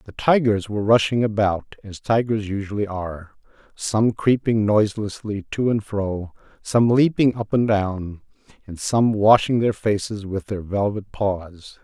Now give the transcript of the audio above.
The tigers were rushing about, as tigers usually are, some creeping noiselessly to and fro, some leaping up and down, and some washing their faces with their velvet paws.